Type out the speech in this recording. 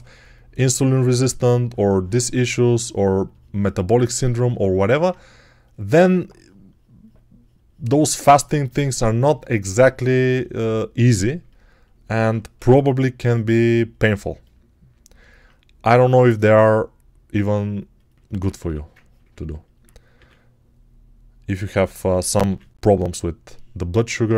insulin resistant or these issues or metabolic syndrome or whatever, then those fasting things are not exactly easy and probably can be painful. I don't know if they are even good for you to do. If you have some problems with the blood sugar